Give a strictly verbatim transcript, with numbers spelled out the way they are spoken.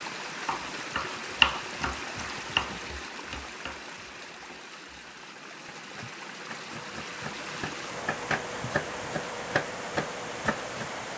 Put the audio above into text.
(no speech)